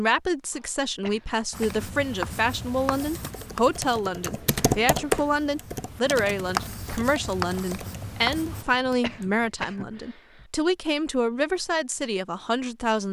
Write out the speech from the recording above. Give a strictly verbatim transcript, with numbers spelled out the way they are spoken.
In rapid succession, we pass through the fringe of fashionable London, hotel London, theatrical London, literary London, commercial London, and, finally, maritime London, till we came to a riverside city of a hundred thousand